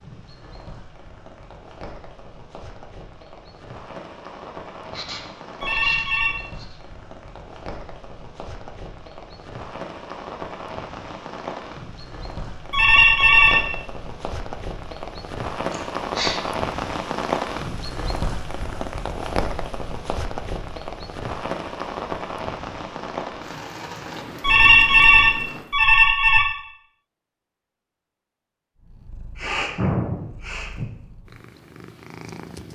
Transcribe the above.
(no speech)